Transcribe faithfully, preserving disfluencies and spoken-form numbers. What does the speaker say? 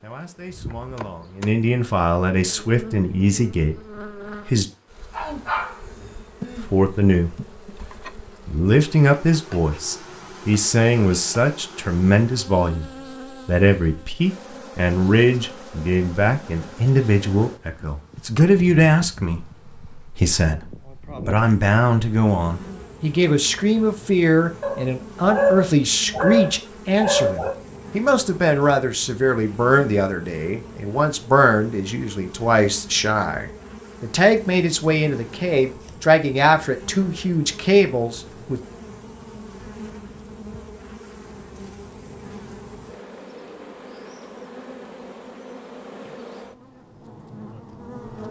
Now as they swung along in Indian file at a swift and easy gait, his forth anew, lifting up his voice, he sang with such tremendous volume that every peak and ridge gave back an individual echo. "It's good of you to ask me," he said, "but I'm bound to go on." He gave a scream of fear, and an unearthly screech answered him. He must have been rather severely burned the other day, and once burned is usually twice shy. The tank made its way into the cave, dragging after it two huge cables with